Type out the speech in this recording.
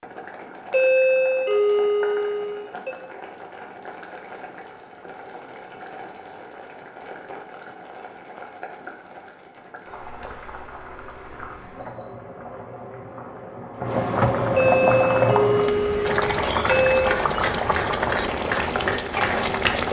(no speech)